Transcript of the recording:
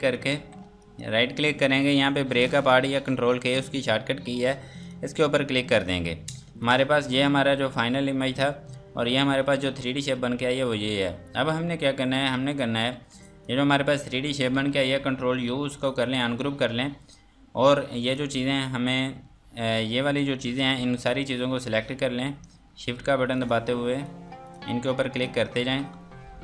करके right click करेंगे, यहाँ पे ब्रेक का पार्ट या कंट्रोल के उसकी शॉर्टकट की है, इसके ऊपर क्लिक कर देंगे। हमारे पास ये हमारा जो फाइनल इमेज था और ये हमारे पास जो 3D शेप बन के आई है वो ये है। अब हमने क्या करना है, हमने करना है ये जो हमारे पास 3D शेप बन के आई है कंट्रोल U उसको कर लें, अनग्रुप कर लें और ये जो चीज़ें हमें ये वाली जो चीज़ें हैं इन सारी चीज़ों को सिलेक्ट कर लें। शिफ्ट का बटन दबाते हुए इनके ऊपर क्लिक करते जाएं